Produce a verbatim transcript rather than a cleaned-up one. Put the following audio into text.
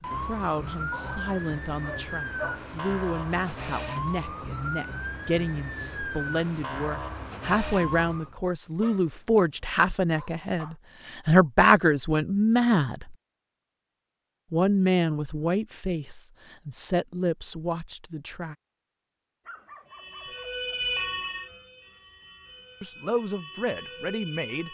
The crowd hung silent on the track, Lulu and Mascot were neck and neck, getting in splendid work. Halfway round the course Lulu forged half a neck ahead, and her backers went mad. One man with white face and set lips watched the track. Loaves of bread ready made